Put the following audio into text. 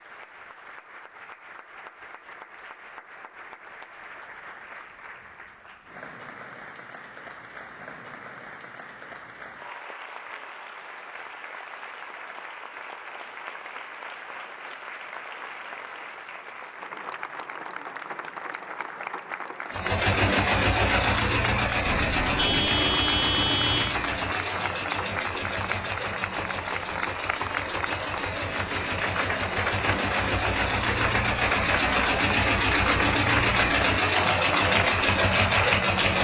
(no speech)